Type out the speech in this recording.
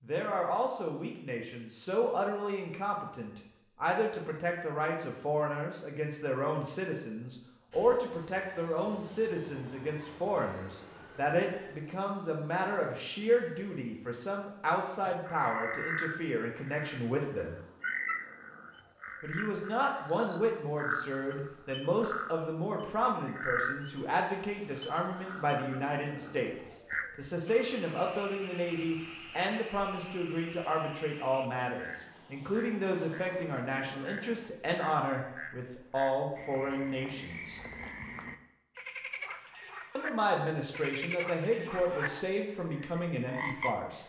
There are also weak nations so utterly incompetent either to protect the rights of foreigners against their own citizens, or to protect their own citizens against foreigners, that it becomes a matter of sheer duty for some outside power to interfere in connection with them. But he was not one whit more absurd than most of the more prominent persons who advocate disarmament by the United States, the cessation of upbuilding the Navy, and the promise to agree to arbitrate all matters, including those affecting our national interests and honor, with all foreign nations. Under my administration, the Hague Court was saved from becoming an empty farce.